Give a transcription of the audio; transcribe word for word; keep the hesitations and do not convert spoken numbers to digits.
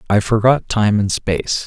I forgot time and space.